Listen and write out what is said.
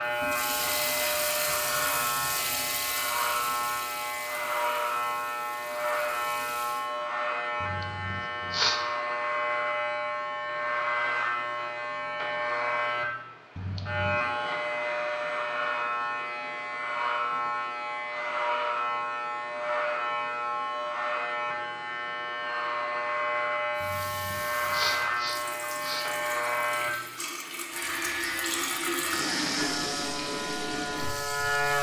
(no speech)